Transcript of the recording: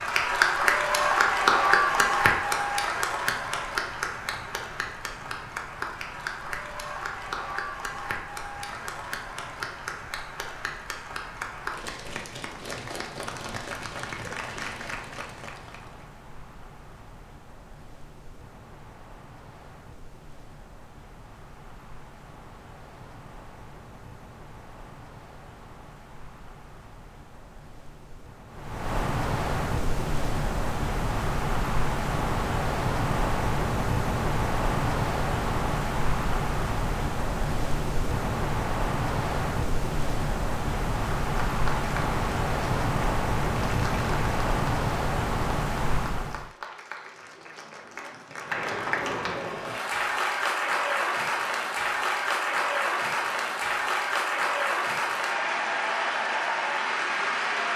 (no speech)